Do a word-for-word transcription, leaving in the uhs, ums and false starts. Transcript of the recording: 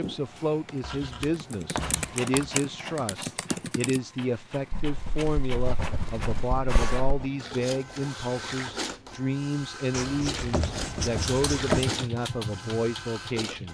Afloat is his business. It is his trust. It is the effective formula of the bottom of all these vague impulses, dreams, and illusions that go to the making up of a boy's vocation.